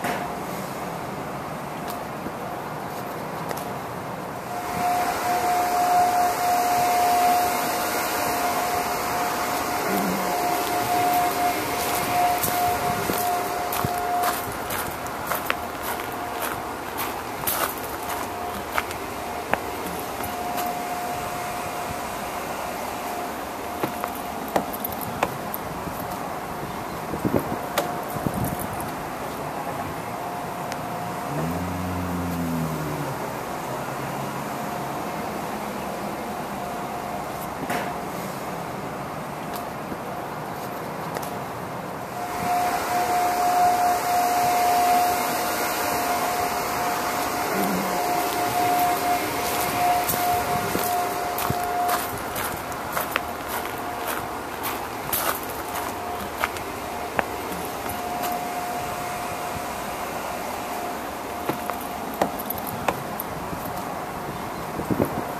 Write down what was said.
(no speech)